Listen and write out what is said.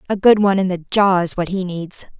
A good one in the jaw is what he needs.